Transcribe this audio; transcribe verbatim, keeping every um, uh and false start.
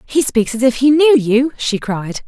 "He speaks as if he knew you," she cried.